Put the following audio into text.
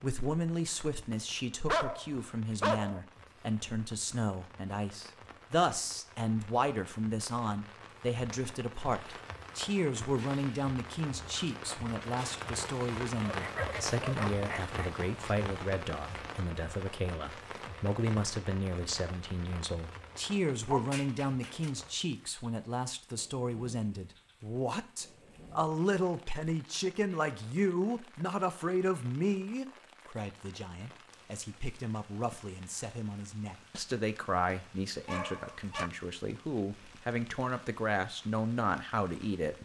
With womanly swiftness, she took her cue from his manner and turned to snow and ice. Thus, and wider from this on, they had drifted apart. Tears were running down the king's cheeks when at last the story was ended. The second year after the great fight with Red Dog and the death of Akela, Mowgli must have been nearly 17 years old. Tears were running down the king's cheeks when at last the story was ended. What? A little penny chicken like you, not afraid of me? Cried the giant, as he picked him up roughly and set him on his neck. Thus did they cry, Nissa answered contemptuously, who, having torn up the grass, know not how to eat it.